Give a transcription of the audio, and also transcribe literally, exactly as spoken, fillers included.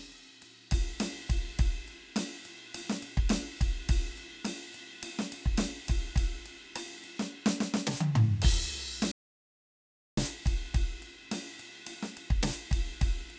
(no speech)